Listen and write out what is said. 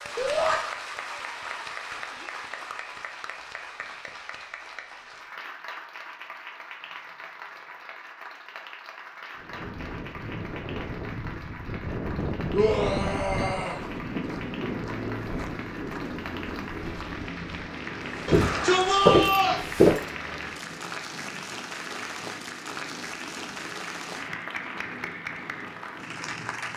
(no speech)